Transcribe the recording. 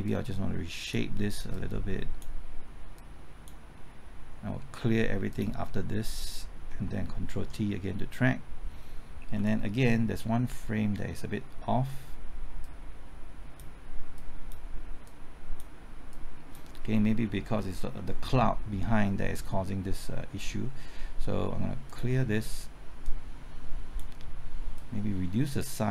Maybe I just want to reshape this a little bit. I'll clear everything after this, and then Control T again to track. And then again, there's one frame that is a bit off. Okay, maybe because it's the cloud behind that is causing this issue. So I'm going to clear this, maybe reduce the size.